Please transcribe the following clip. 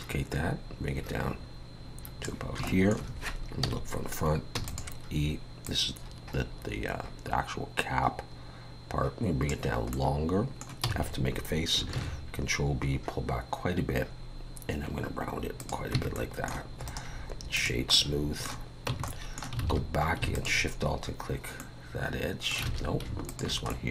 Duplicate that, bring it down to about here, and look from the front. E, this is the actual cap part. We bring it down longer. Have to make a face. Control B, pull back quite a bit, and I'm going to round it quite a bit like that. Shade smooth. Go back and Shift Alt and click that edge. Nope, this one here.